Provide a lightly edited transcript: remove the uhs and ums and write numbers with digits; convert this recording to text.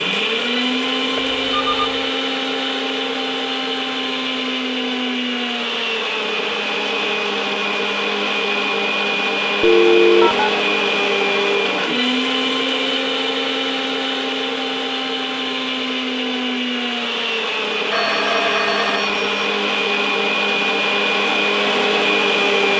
(no speech)